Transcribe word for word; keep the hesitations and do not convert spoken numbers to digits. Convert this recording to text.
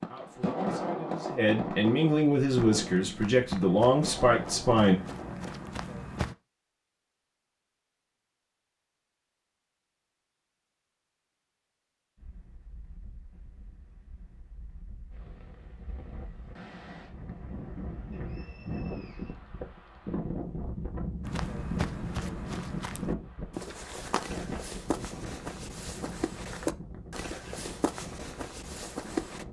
out from one side of his head and mingling with his whiskers projected the long spiked spine.